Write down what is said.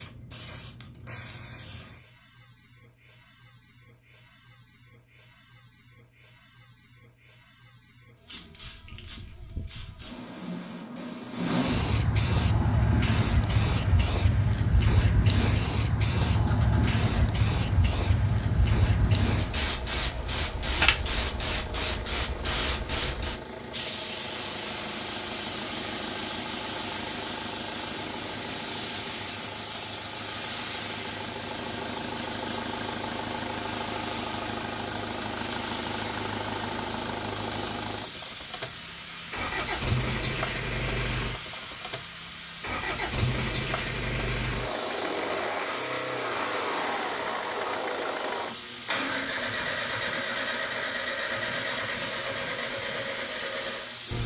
(no speech)